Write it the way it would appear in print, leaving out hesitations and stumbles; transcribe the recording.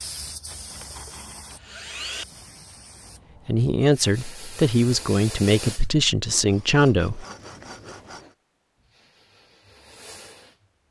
and he answered that he was going to make a petition to Singh Chando.